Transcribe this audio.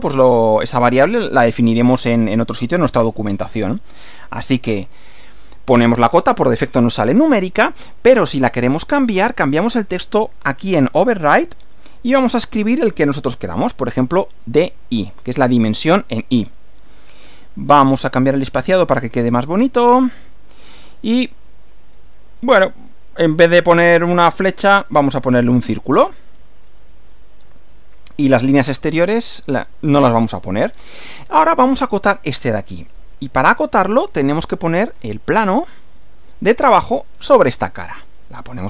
pues esa variable la definiremos en otro sitio en nuestra documentación. Así que ponemos la cota, por defecto nos sale numérica, pero si la queremos cambiar, cambiamos el texto aquí en override y vamos a escribir el que nosotros queramos, por ejemplo, DI, que es la dimensión en I. Vamos a cambiar el espaciado para que quede más bonito y, bueno, en vez de poner una flecha, vamos a ponerle un círculo. Y las líneas exteriores no las vamos a poner. Ahora vamos a acotar este de aquí. Y para acotarlo tenemos que poner el plano de trabajo sobre esta cara. La ponemos